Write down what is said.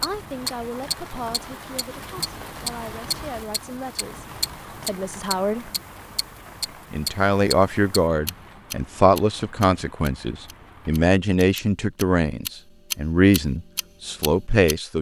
I think I will let Papa take you over the castle while I rest here and write some letters, said Mrs. Howard. Entirely off your guard and thoughtless of consequences, imagination took the reins, and reason, slow-paced though